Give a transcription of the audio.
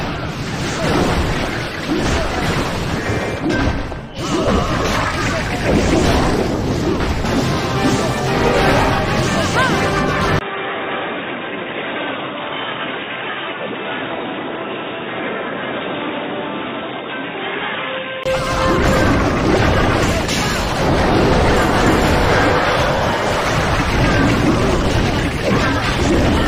(no speech)